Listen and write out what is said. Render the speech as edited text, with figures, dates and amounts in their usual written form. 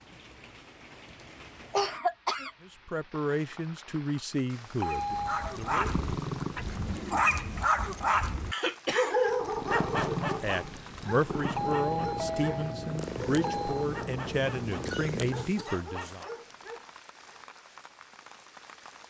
His preparations to receive good. At Murfreesboro, Stevenson, Bridgeport, and Chattanooga bring a deeper design.